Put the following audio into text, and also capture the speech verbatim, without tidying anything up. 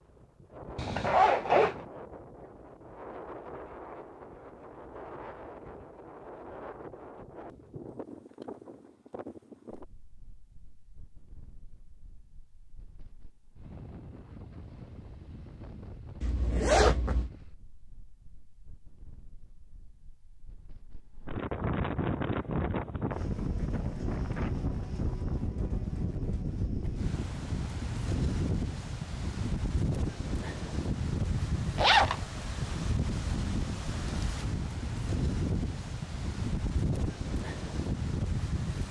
(no speech)